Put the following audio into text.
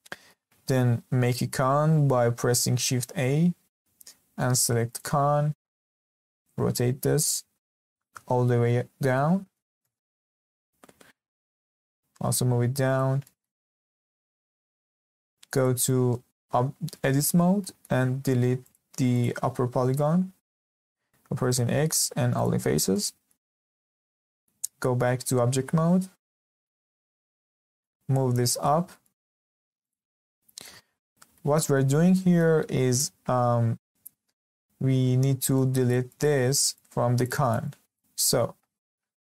Then make a con by pressing Shift A and select con. Rotate this all the way down. Also move it down. Go to edit mode and delete the upper polygon. Pressing X and all the faces. Go back to object mode. Move this up. What we're doing here is we need to delete this from the con. So